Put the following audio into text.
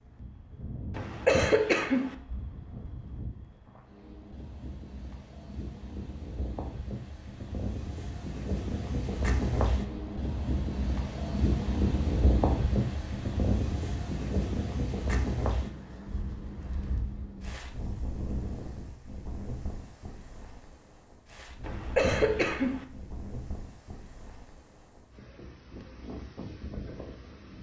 (no speech)